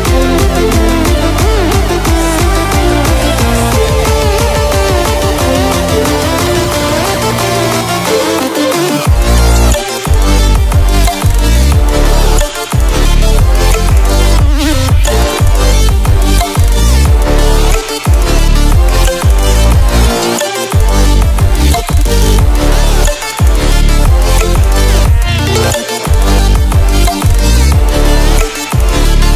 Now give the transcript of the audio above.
(no speech)